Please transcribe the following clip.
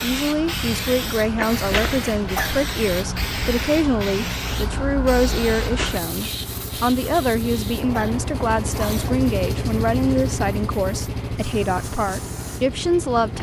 Usually, these Greek greyhounds are represented with prick ears, but occasionally, the true rose ear is shown. On the other, he was beaten by Mr. Gladstone's Greengage when running the exciting course at Haydock Park. Egyptians loved